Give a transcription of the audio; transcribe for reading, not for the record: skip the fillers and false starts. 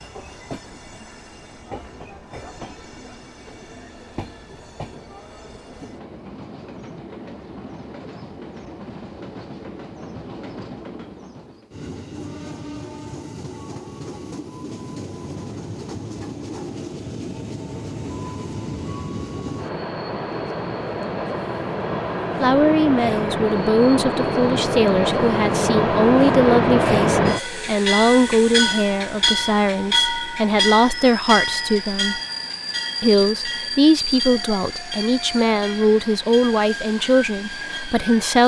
Flowery meadows were the bones of the foolish sailors who had seen only the lovely faces and long golden hair of the sirens, and had lost their hearts to them. Hills, these people dwelt, and each man ruled his own wife and children, but himself